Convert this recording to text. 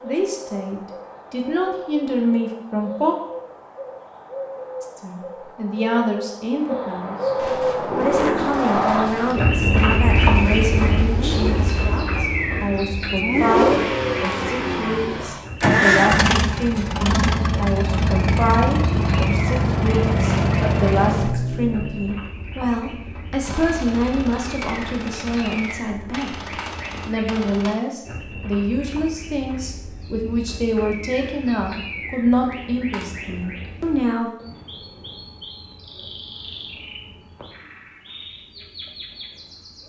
This state did not hinder me from fostering the others in the house. What is it coming all around us now that I'm raising the kitchen as rocks, holes for fire, or secrets of the last extremity, holes for fire, or secrets of the last extremity? Well, I suppose men must have altered the soil inside the bed. Nevertheless, the useless things with which they were taken up could not interest me. Now,